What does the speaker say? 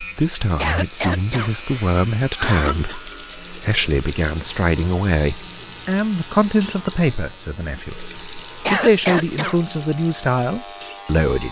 This time it seemed as if the worm had turned. Eshley began striding away. "And the contents of the paper," said the nephew. "Did they show the influence of the new style?" "Lord,